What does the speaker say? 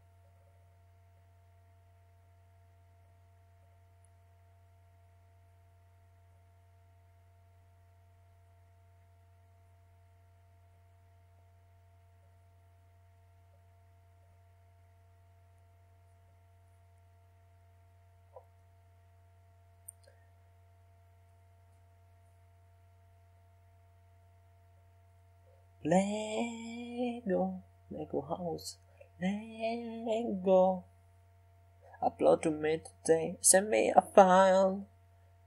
Lego house, Lego. Upload to me today, send me a file.